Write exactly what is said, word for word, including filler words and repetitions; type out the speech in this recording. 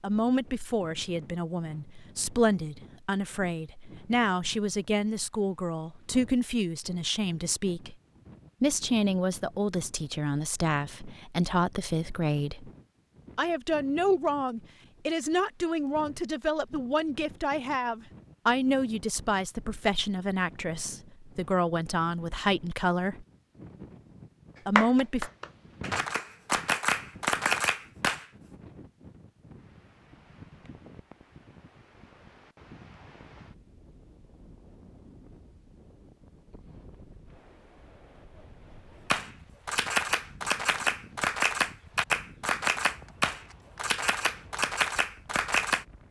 A moment before she had been a woman, splendid, unafraid. Now she was again the schoolgirl, too confused and ashamed to speak. Miss Channing was the oldest teacher on the staff and taught the fifth grade. I have done no wrong. It is not doing wrong to develop the one gift I have. I know you despise the profession of an actress, the girl went on with heightened color. A moment before...